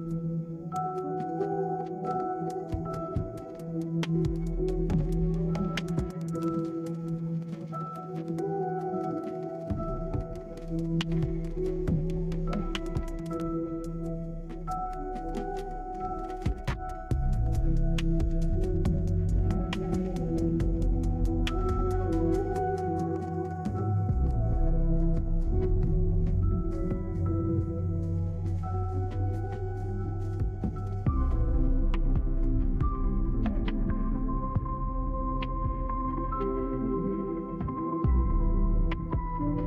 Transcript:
(no speech)